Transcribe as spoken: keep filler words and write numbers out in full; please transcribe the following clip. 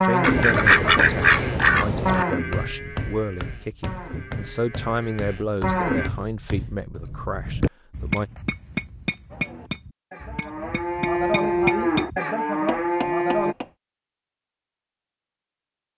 Changing their momentum, fighting to go rushing, whirling, kicking, and so timing their blows that their hind feet met with a crash that might...